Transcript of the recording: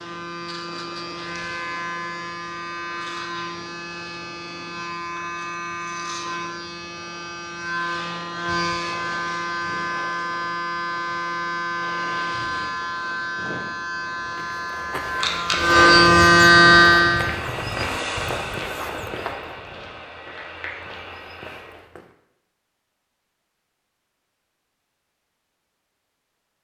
(no speech)